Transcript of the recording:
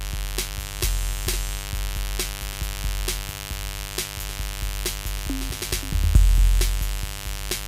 (no speech)